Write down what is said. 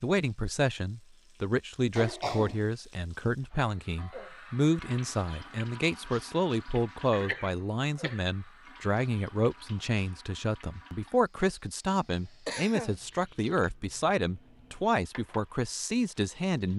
The waiting procession, the richly dressed courtiers and curtained palanquin, moved inside, and the gates were slowly pulled closed by lines of men dragging at ropes and chains to shut them. Before Chris could stop him, Amos had struck the earth beside him twice before Chris seized his hand and